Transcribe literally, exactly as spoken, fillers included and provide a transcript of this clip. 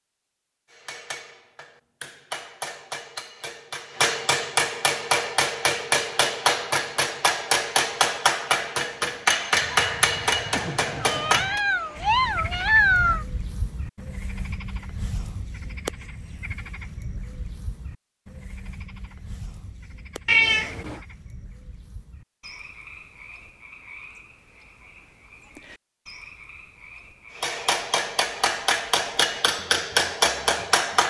(no speech)